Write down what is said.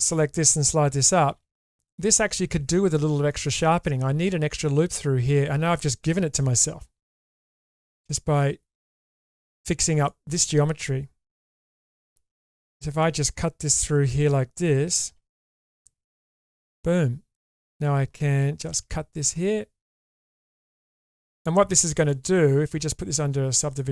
select this and slide this up, this actually could do with a little extra sharpening. I need an extra loop through here. I know I've just given it to myself just by fixing up this geometry. So if I just cut this through here like this, boom. Now I can just cut this here. And what this is going to do, if we just put this under a subdivision